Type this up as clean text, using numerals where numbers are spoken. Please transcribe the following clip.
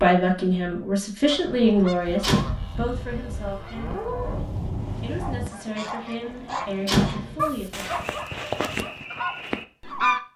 by Buckingham were sufficiently inglorious, both for himself and for the it was necessary for him ere he could fully effect